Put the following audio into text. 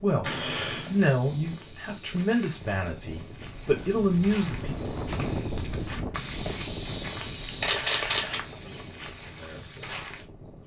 Well, you have tremendous vanity, but it'll amuse the people. Embarrassing.